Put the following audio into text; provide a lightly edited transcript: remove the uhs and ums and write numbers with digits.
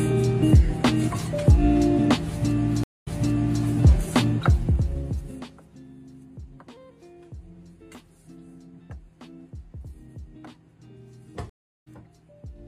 (no speech)